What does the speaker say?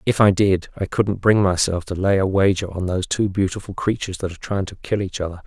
If I did, I couldn't bring myself to lay a wager on those two beautiful creatures that are trying to kill each other.